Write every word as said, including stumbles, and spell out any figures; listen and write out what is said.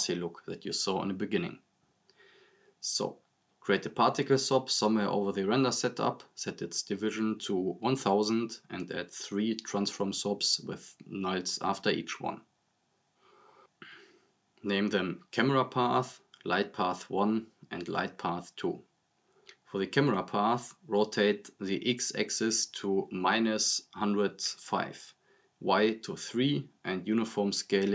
look that you saw in the beginning. So create a particle S O P somewhere over the render setup, set its division to one thousand and add three transform S O Ps with nulls after each one. Name them camera path, light path one and light path two. For the camera path, rotate the x-axis to minus one hundred five, y to three and uniform scaling